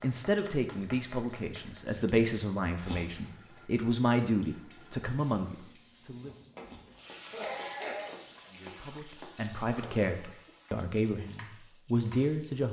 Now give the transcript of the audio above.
Instead of taking these publications as the basis of my information, it was my duty to come among you, to live under public and private care. Dark Abraham was dear to Jehovah.